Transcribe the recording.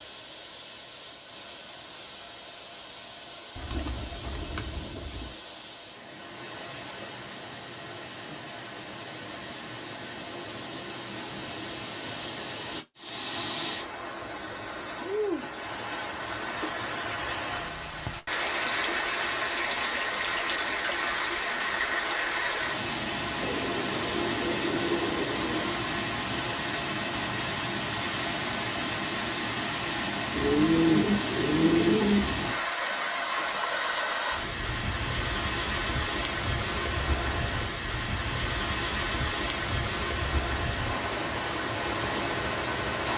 (no speech)